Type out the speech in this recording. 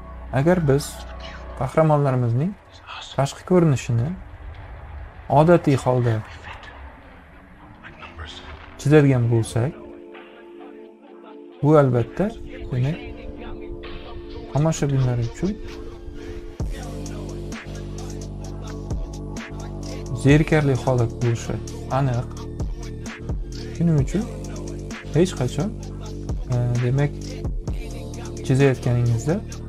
Agar biz qahramonlarimizning tashqi ko'rinishini odatiy holda chizadigan bo'lsak, bu albatta demak tomoshabinlar uchun zerikarli holat bo'lishi aniq. Shuning uchun hech qachon demak chizayotganingizda